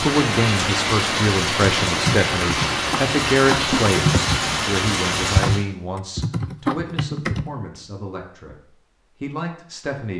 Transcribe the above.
would gain his first real impression of Stephanie at the Garrett Players, where he went with Eileen once to witness a performance of Elektra. He liked Stephanie